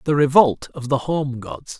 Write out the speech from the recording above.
The Revolt of the Home Gods.